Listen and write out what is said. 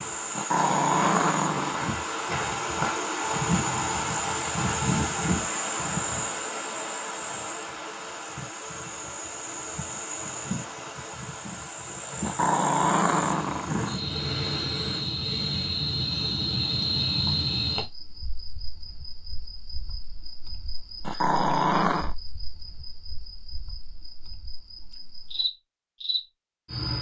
(no speech)